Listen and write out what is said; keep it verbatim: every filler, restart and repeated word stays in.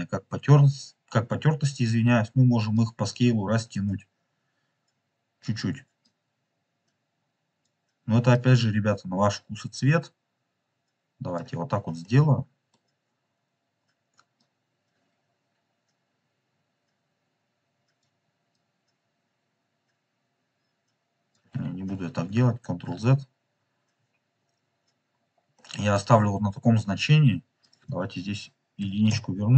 как, потер, как потертости, извиняюсь, мы можем их по скейлу растянуть чуть-чуть. Но это опять же, ребята, на ваш вкус и цвет. Давайте вот так вот сделаю. Не буду я так делать. контрол зет. Я оставлю вот на таком значении. Давайте здесь единичку верну.